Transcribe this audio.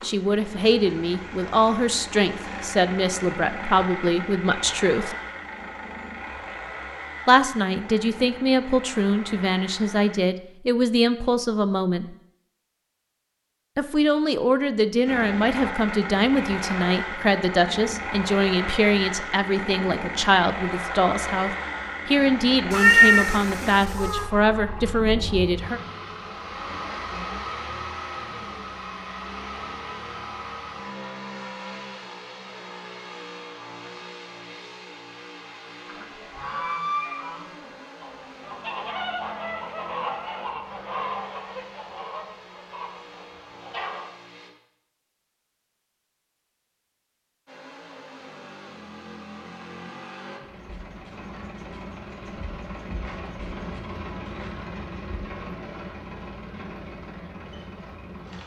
She would have hated me with all her strength, said Miss Lebret, probably with much truth. Last night, did you think me a poltroon to vanish as I did? It was the impulse of a moment. If we'd only ordered the dinner, I might have come to dine with you tonight, cried the Duchess, enjoying and peering into everything like a child with its doll's house. Here indeed one came upon the fact which forever differentiated her.